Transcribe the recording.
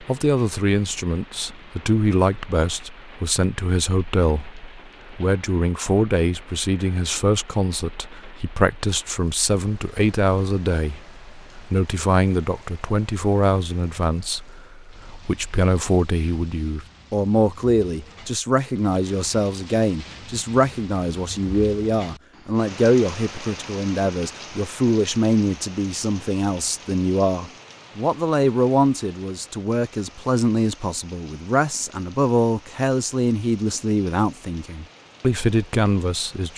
Of the other 3 instruments, the 2 he liked best were sent to his hotel, where during 4 days preceding his first concert he practiced from 7 to 8 hours a day, notifying the doctor 24 hours in advance which pianoforte he would use. Or more clearly, just recognise yourselves again, just recognise what you really are, and let go your hypocritical endeavours, your foolish mania to be something else than you are. What the labourer wanted was to work as pleasantly as possible, with rest and above all, carelessly and heedlessly without thinking. A fitted canvas is